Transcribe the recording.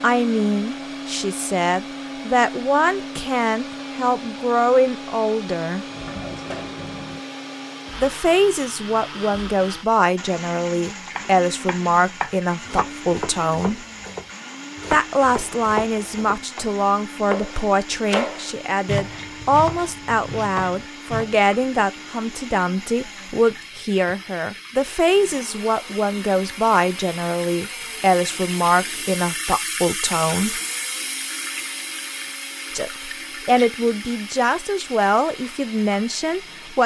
"I mean," she said, "that one can't help growing older." "The face is what one goes by generally," Alice remarked in a thoughtful tone. "That last line is much too long for the poetry," she added, almost out loud, forgetting that Humpty Dumpty would hear her. "The face is what one goes by generally," Alice remarked in a thoughtful tone. "And it would be just as well if you'd mention what